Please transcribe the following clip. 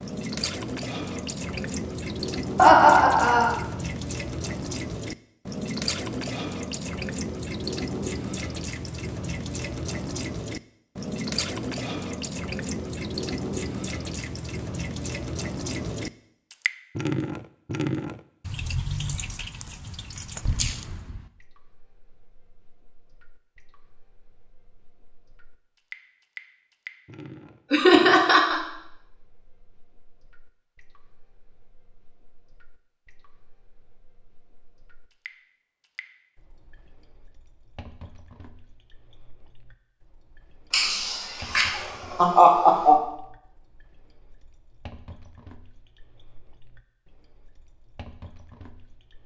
(no speech)